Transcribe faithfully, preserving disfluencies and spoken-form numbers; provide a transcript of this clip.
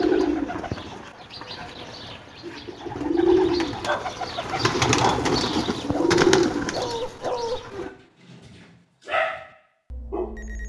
(no speech)